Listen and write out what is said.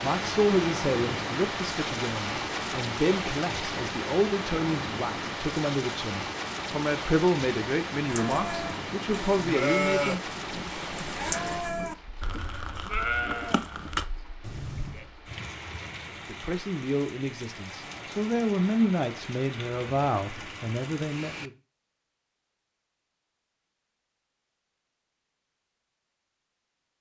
Max saw his assailant rip the stick again, and then collapsed as the old Etonian's right took him under the chin. Comrade Preble made a great many remarks, which would probably alienate him. The pressing meal in existence. So there were many knights made their vow whenever they met with